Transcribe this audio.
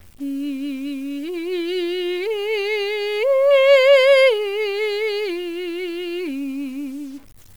(no speech)